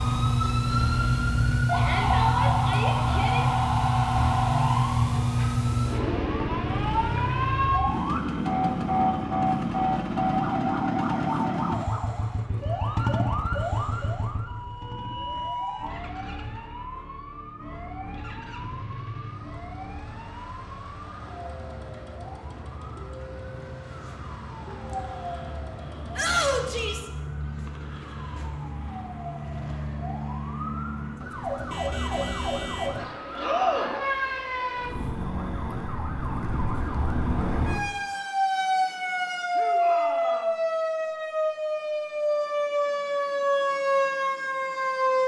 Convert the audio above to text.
(no speech)